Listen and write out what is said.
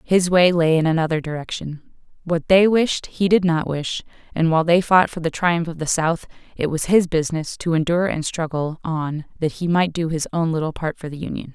His way lay in another direction. What they wished, he did not wish, and while they fought for the triumph of the South, it was his business to endure and struggle on that he might do his own little part for the Union.